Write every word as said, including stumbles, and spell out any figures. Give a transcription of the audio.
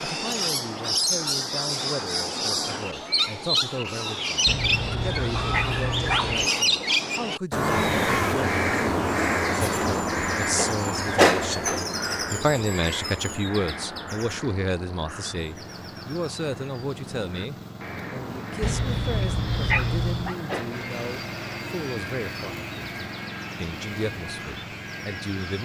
The final user carried down the weather across the board and talk it over with them. Together you could figure out just how could you do that? His souls without a shadow. He finally managed to catch a few words, and was sure he heard his master say, "You are certain of what you tell me?" "Oh, kiss me first, because I didn't mean to, you know." Phil was very fond of him, changing the atmosphere, and during the